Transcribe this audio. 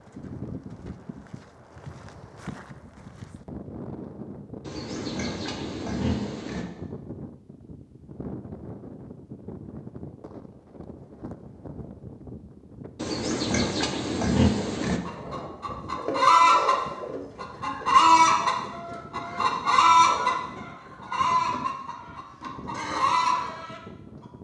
(no speech)